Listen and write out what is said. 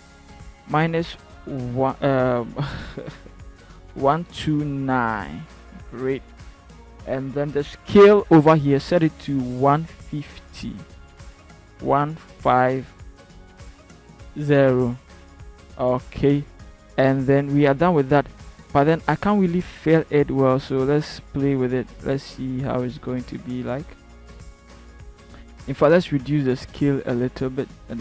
minus 129. Great. And then the scale over here, set it to 150. 150. Okay, and then we are done with that. But then I can't really fill it well, so let's play with it. Let's see how it's going to be like. In fact, let's reduce the scale a little bit, and